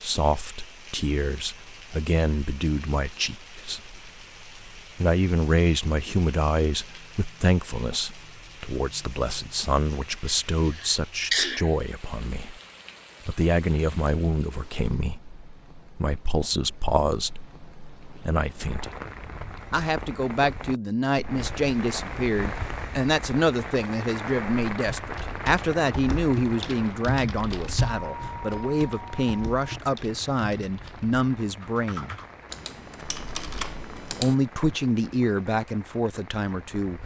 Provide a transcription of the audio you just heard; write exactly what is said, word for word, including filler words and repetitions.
Soft tears again bedewed my cheeks, and I even raised my humid eyes with thankfulness towards the blessed sun which bestowed such joy upon me. But the agony of my wound overcame me. My pulses paused, and I fainted. I have to go back to the night Miss Jane disappeared, and that's another thing that has driven me desperate. After that, he knew he was being dragged onto a saddle, but a wave of pain rushed up his side and numbed his brain. Only twitching the ear back and forth a time or two